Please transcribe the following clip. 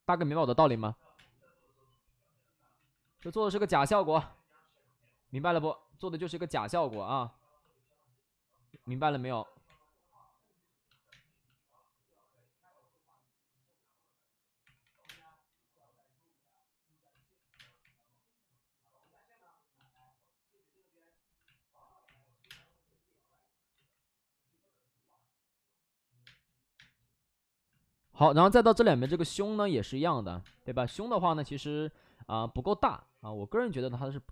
大概明白我的道理吗？这做的是个假效果，明白了不？做的就是一个假效果啊，明白了没有？好，然后再到这两边这个胸呢也是一样的，对吧？胸的话呢，其实不够大啊，我个人觉得它是